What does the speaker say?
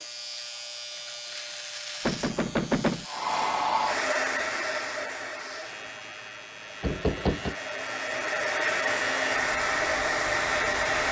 (no speech)